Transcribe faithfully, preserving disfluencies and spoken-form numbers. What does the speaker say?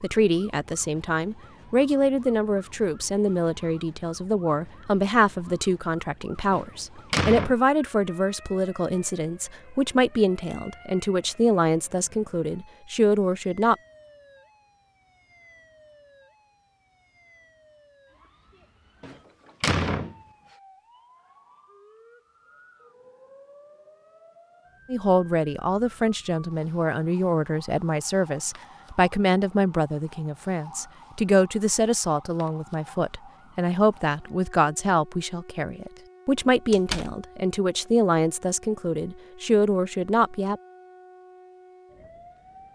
The treaty, at the same time, regulated the number of troops and the military details of the war on behalf of the two contracting powers, and it provided for diverse political incidents which might be entailed, and to which the alliance thus concluded should or should not. Hold ready all the French gentlemen who are under your orders at my service, by command of my brother the King of France, to go to the said assault along with my foot, and I hope that, with God's help, we shall carry it, which might be entailed, and to which the alliance thus concluded should or should not be apt.